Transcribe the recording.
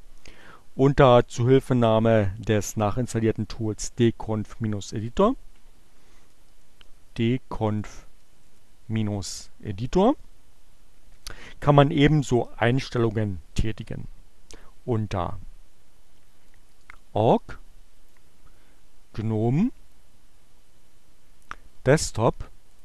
unter Zuhilfenahme des nachinstallierten Tools dconf-editor. dconf-editor kann man ebenso Einstellungen tätigen. Unter org GNOME Desktop